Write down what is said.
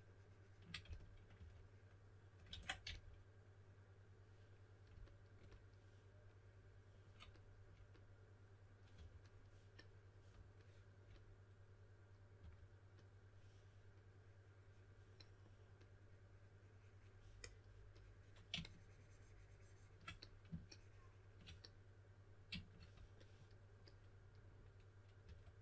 (no speech)